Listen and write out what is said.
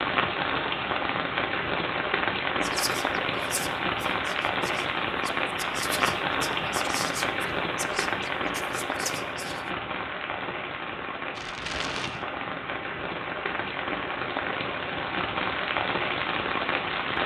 (no speech)